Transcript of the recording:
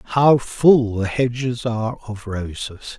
how full the hedges are of roses.